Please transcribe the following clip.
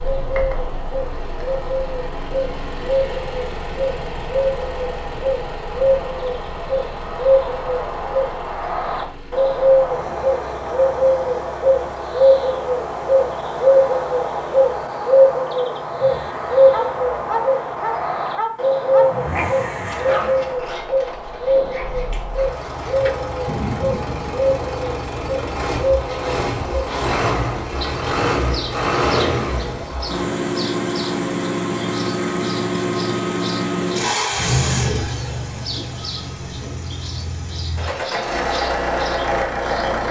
(no speech)